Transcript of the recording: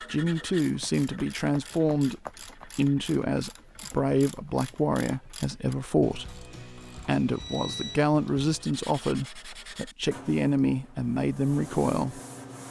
Jimmy too seemed to be transformed into as brave a black warrior as ever fought, and it was the gallant resistance offered that checked the enemy and made them recoil.